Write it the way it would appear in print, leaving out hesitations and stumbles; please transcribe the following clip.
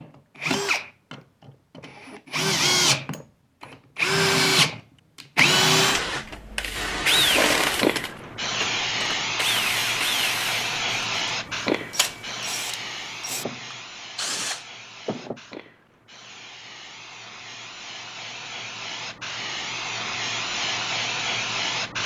(no speech)